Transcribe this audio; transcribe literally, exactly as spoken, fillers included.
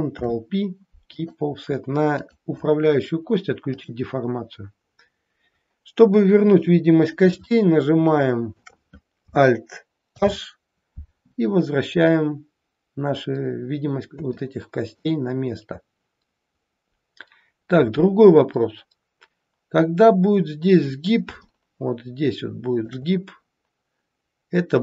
контрол пи, Keep Offset. На управляющую кость отключить деформацию. Чтобы вернуть видимость костей, нажимаем Alt H и возвращаем нашу видимость вот этих костей на место. Так, другой вопрос. Когда будет здесь сгиб, вот здесь вот будет сгиб, это